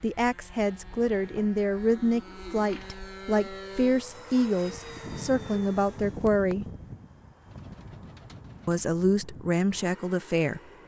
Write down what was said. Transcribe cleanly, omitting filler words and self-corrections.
The axe heads glittered in their rhythmic flight, like fierce eagles circling about their quarry. It was a loose, ramshackle affair,